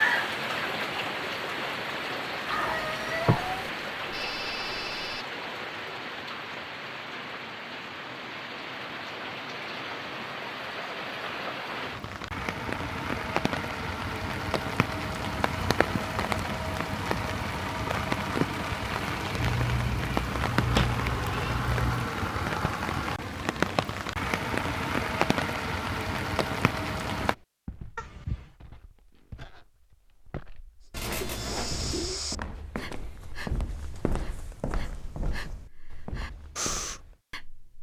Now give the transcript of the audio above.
(no speech)